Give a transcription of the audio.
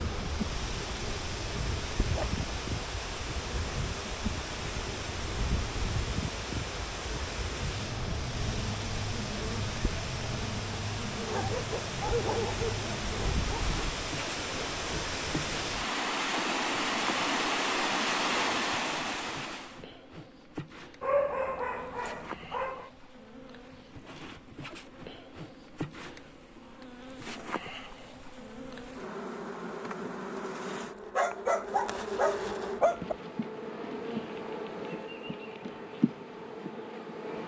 (no speech)